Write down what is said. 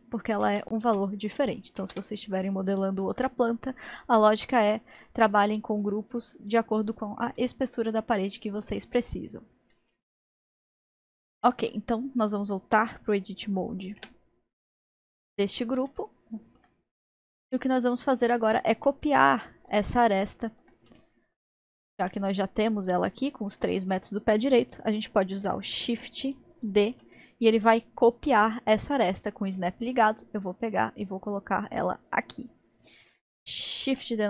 porque ela é um valor diferente. Então, se vocês estiverem modelando outra planta, a lógica é trabalhem com grupos de acordo com a espessura da parede que vocês precisam. Ok, então nós vamos voltar para o Edit Mode deste grupo. E o que nós vamos fazer agora é copiar essa aresta. Já que nós já temos ela aqui com os 3 metros do pé direito, a gente pode usar o Shift D e ele vai copiar essa aresta com o Snap ligado. Eu vou pegar e vou colocar ela aqui. Shift D